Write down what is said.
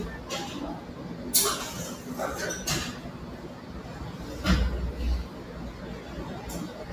(no speech)